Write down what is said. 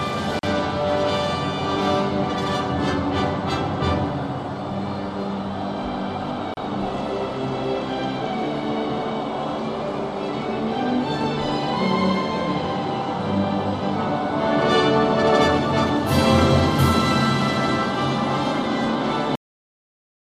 (no speech)